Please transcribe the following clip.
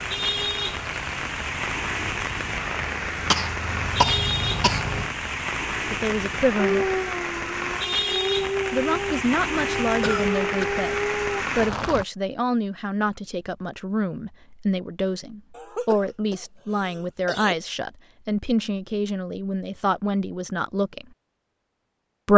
But there was a quiver in it. The rock was not much larger than their great bed, but of course they all knew how not to take up much room, and they were dozing, or at least lying with their eyes shut, and pinching occasionally when they thought Wendy was not looking.